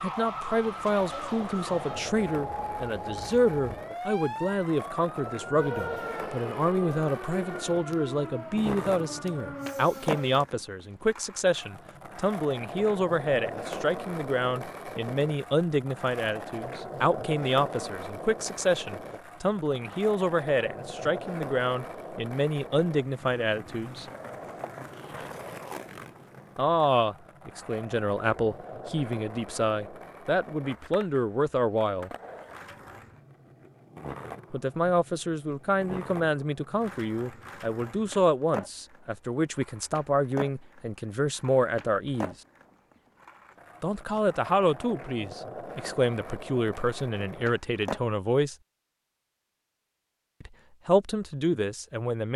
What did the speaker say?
Had not Private Files proved himself a traitor and a deserter, I would gladly have conquered this ruggedome. But an army without a private soldier is like a bee without a stinger. Out came the officers in quick succession, tumbling heels over head and striking the ground in many undignified attitudes. Out came the officers in quick succession, tumbling heels over head and striking the ground in many undignified attitudes. "Ah," exclaimed General Apple, heaving a deep sigh, "that would be plunder worth our while. But if my officers will kindly command me to conquer you, I will do so at once, after which we can stop arguing and converse more at our ease." "Don't call it a hollow too, please," exclaimed the peculiar person in an irritated tone of voice. Helped him to do this, and when the